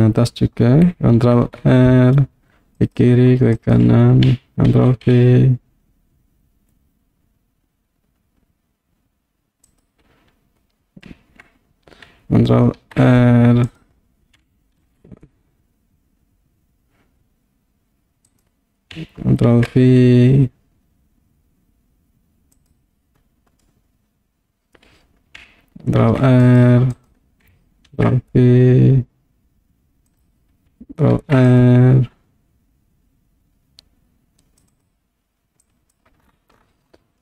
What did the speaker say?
atas juga, Ctrl R, klik kiri, klik kanan, Ctrl V. Ctrl R. Ctrl V. Ctrl R. Ctrl V. Ctrl R.